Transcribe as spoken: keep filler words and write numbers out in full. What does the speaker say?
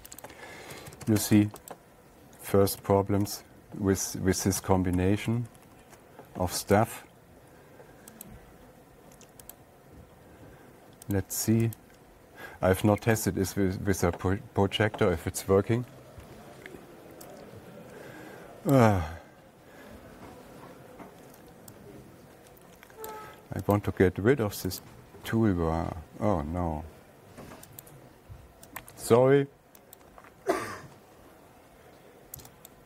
You see first problems with, with this combination of stuff. Let's see. I've not tested this with, with a pro projector if it's working. Uh, I want to get rid of this toolbar. Oh no. Sorry.